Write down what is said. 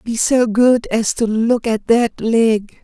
be so good as to look at that leg.